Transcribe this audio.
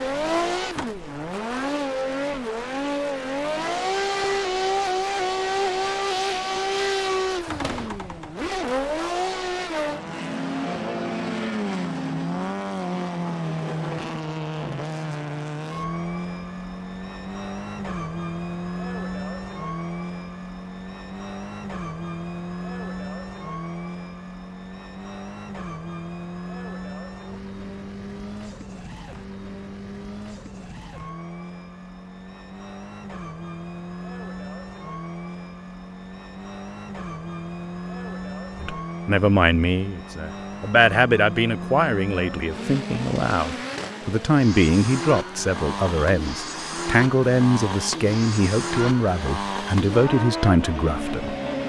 Never mind me, it's a bad habit I've been acquiring lately of thinking aloud. For the time being, he dropped several other ends, tangled ends of the skein he hoped to unravel, and devoted his time to Grafton.